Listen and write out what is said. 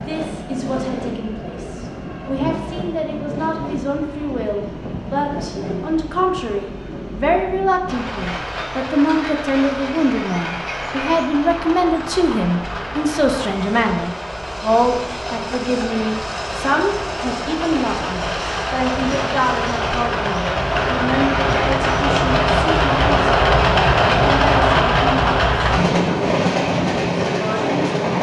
This is what had taken place. We have seen that it was not of his own free will, but, on the contrary, very reluctantly, that the monk attended the wounded man, who had been recommended to him in so strange a manner. All had forgiven me, some had even loved me, thanking that God had called me, remembering the execution of the